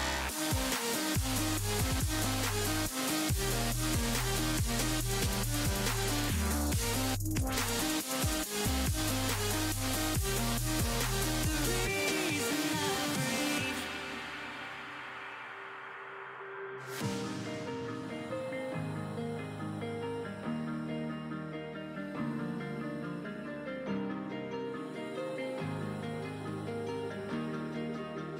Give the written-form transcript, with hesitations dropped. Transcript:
(no speech)